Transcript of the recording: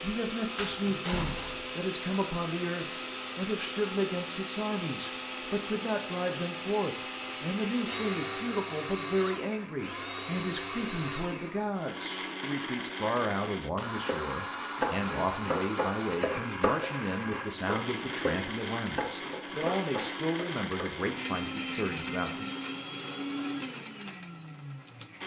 We have met this new thing that has come upon the earth, and have striven against its armies, but could not drive them forth. And the new thing is beautiful, but very angry, and is creeping toward the gods. It retreats far out along the shore, and often wave by wave comes marching in with the sound of the tramping of armies, that all may still remember the great fight that surged about them.